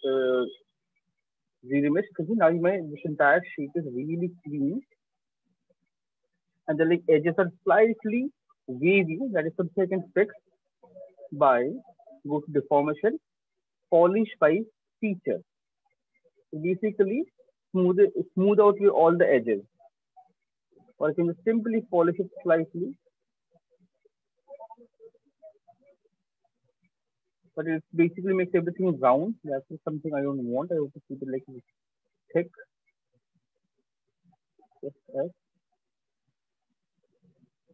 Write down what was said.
remix because now this entire sheet is really clean and the like edges are slightly wavy. That is something I can fix by go to deformation, polish by feature. So basically smooth out with all the edges, or I can just simply polish it slightly. But it basically makes everything round. That's something I don't want. I want to keep it like thick. Just as